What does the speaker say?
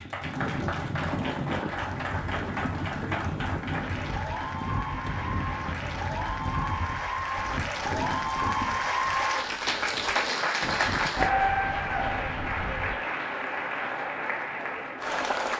(no speech)